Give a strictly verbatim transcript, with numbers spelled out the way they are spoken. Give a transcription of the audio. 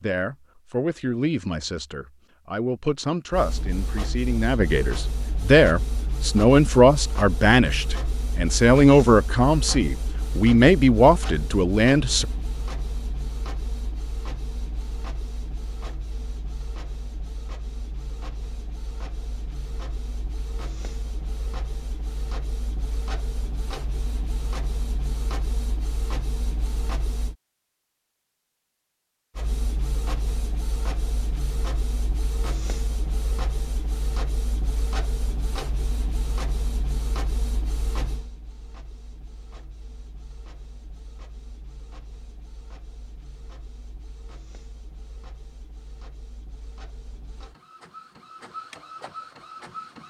there, for with your leave, my sister, I will put some trust in preceding navigators. There, snow and frost are banished, and sailing over a calm sea, we may be wafted to a land